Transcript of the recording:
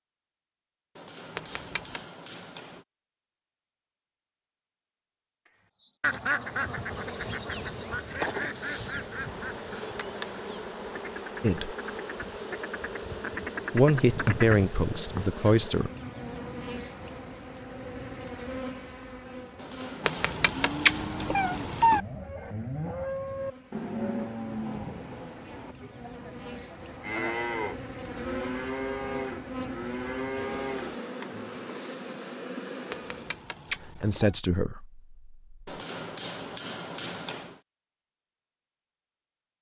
It. One hit a bearing post of the cloister. And said to her,